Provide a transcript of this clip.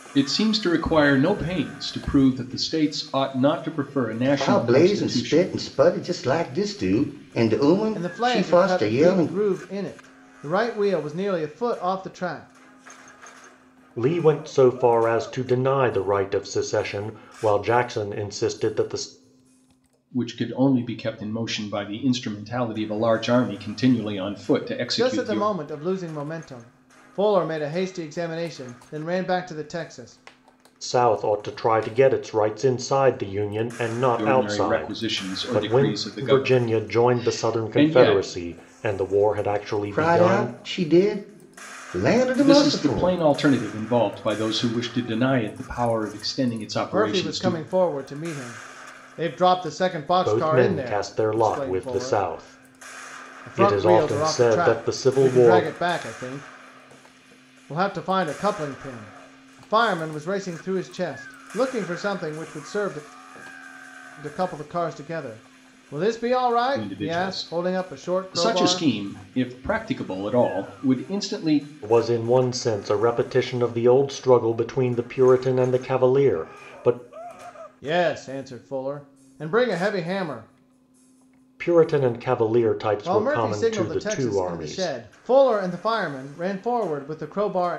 It seems to require no pains to prove that the states ought not to prefer a national constitution. Blaze and spit and sputtered just like this dude, and the woman, and the flames she fussed a yelling groove in it. The right wheel was nearly a foot off the track. Lee went so far as to deny the right of secession, while Jackson insisted that which could only be kept in motion by the instrumentality of a large army continually on foot to execute. Just at the moment of losing momentum, Fuller made a hasty examination, then ran back to the Texas. South ought to try to get its rights inside the Union and not outside. But when Virginia joined the Southern Confederacy and the war had actually begun, she did. This is the plain alternative involved by those who wish to deny it the power of extending its operations. Murphy was coming forward to meet him. They've dropped the second boxcar in there. Both men cast their lot with the South. It is often said that the Civil War... drag it back, I think. We'll have to find a coupling pin. The fireman was racing through his chest, looking for something which would serve to couple the cars together. Will this be all right? He asked, holding up a short crowbar. Such a scheme, if practicable at all, would instantly... was in one sense a repetition of the old struggle between the Puritan and the Cavalier, but... Yes, answered Fuller, and bring a heavy hammer. Puritan and Cavalier types were common to the two armies. The shed, Fuller and the fireman ran forward with the crowbar